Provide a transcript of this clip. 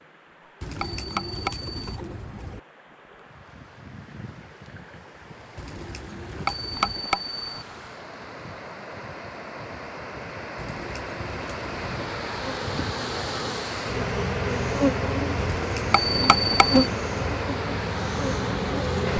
(no speech)